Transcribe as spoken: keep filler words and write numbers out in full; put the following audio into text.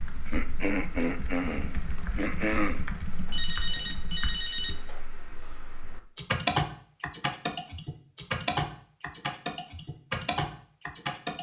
(no speech)